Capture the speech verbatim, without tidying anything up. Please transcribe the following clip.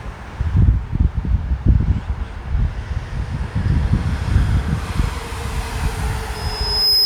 (no speech)